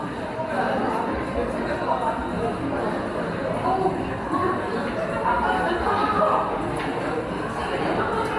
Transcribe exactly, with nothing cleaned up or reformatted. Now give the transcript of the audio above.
(no speech)